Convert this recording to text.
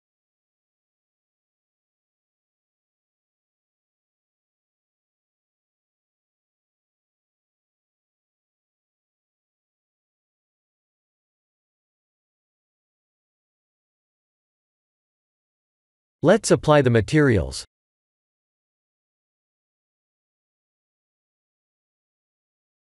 Let's apply the materials.